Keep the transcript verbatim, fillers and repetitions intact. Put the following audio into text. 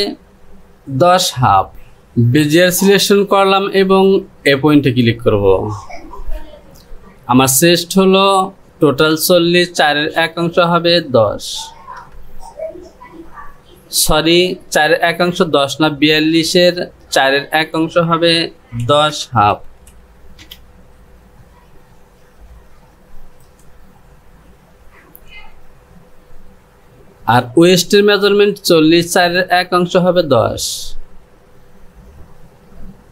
দশ half Bezier selection করলাম এবং এ পয়েন্টে ক্লিক করব। আমার চেস্ট হলো টোটাল চল্লিশ, চারের একাংশ হবে দশ, সরি চারের একাংশ দশ না বিয়াল্লিশের চারের একাংশ হবে দশ হাফ। আর ওয়েস্টের মেজারমেন্ট চল্লিশ, চারের একাংশ হবে দশ।